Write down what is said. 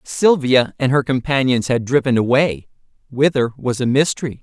Sylvia and her companions had driven away. Whither was a mystery.